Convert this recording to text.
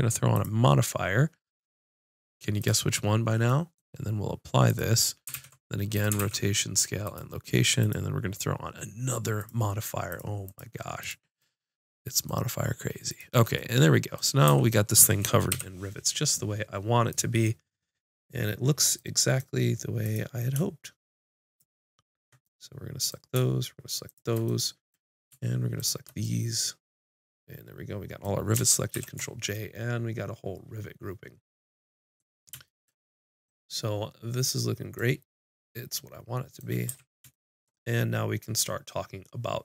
going to throw on a modifier. Can you guess which one by now? And then we'll apply this. Then again, rotation, scale, and location. And then we're going to throw on another modifier. Oh my gosh. It's modifier crazy. Okay, and there we go. So now we got this thing covered in rivets just the way I want it to be. And it looks exactly the way I had hoped. So we're going to select those. We're going to select those. And we're going to select these. And there we go. We got all our rivets selected. Control J. And we got a whole rivet grouping. So this is looking great. It's what I want it to be. And now we can start talking about